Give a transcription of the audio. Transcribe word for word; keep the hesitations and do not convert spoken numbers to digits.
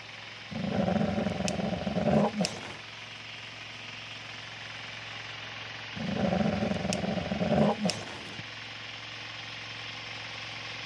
(no speech)